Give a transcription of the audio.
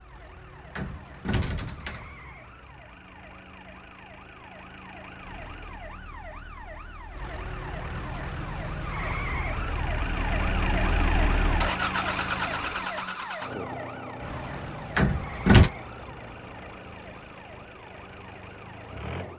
(no speech)